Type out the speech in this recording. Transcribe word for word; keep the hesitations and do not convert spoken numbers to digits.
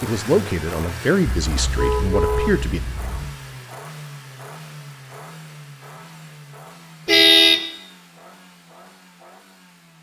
It was located on a very busy street in what appeared to be